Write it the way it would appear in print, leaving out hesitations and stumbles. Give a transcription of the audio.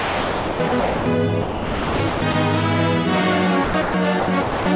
(no speech)